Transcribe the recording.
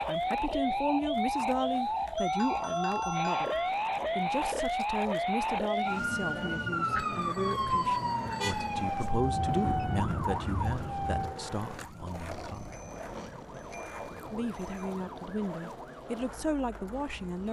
I'm happy to inform you, Mrs. Darling, that you are now a mother. In just such a tone as Mr. Darling himself may have used on the rare occasion. What do you propose to do now that you have that star on your collar? Leave it hanging out the window. It looked so like the washing and